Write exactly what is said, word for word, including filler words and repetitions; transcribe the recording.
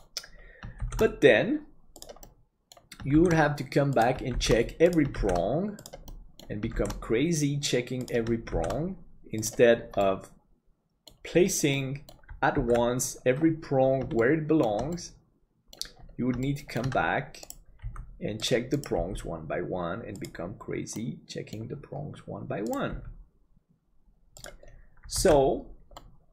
But then you would have to come back and check every prong and become crazy checking every prong instead of placing at once every prong where it belongs. You would need to come back and check the prongs one by one and become crazy checking the prongs one by one. So